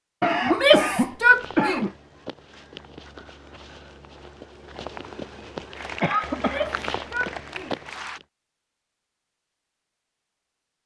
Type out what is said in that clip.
Mr. Pig!